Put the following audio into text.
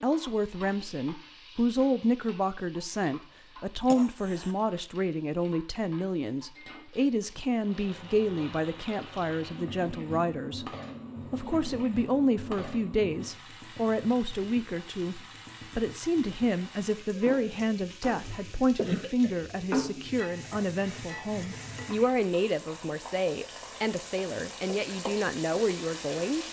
Ellsworth Remsen, whose old Knickerbocker descent atoned for his modest rating at only 10 millions, ate his canned beef gaily by the campfires of the Gentle Riders. Of course it would be only for a few days, or at most a week or two, but it seemed to him as if the very hand of death had pointed a finger at his secure and uneventful home. You are a native of Marseille, and a sailor, and yet you do not know where you are going?